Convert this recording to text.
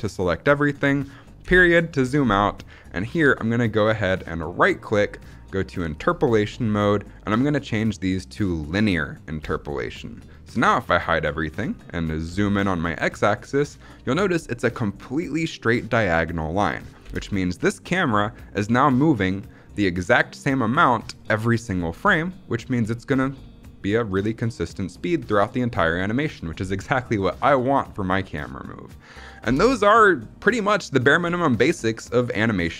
to select everything, period to zoom out, and here I'm gonna go ahead and right click, go to interpolation mode, and I'm gonna change these to linear interpolation. So now if I hide everything and zoom in on my x-axis, you'll notice it's a completely straight diagonal line, which means this camera is now moving the exact same amount every single frame, which means it's gonna be a really consistent speed throughout the entire animation, which is exactly what I want for my camera move. And those are pretty much the bare minimum basics of animation